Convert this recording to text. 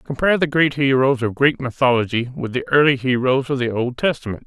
Compare the great heroes of Greek mythology with the early heroes of the Old Testament.